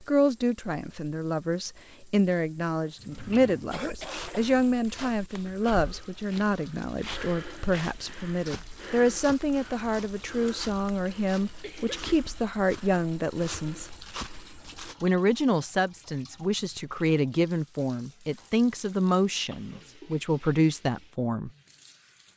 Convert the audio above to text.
Girls do triumph in their lovers, in their acknowledged and permitted lovers, as young men triumph in their loves which are not acknowledged or perhaps permitted. There is something at the heart of a true song or hymn which keeps the heart young that listens. When original substance wishes to create a given form, it thinks of the motions which will produce that form.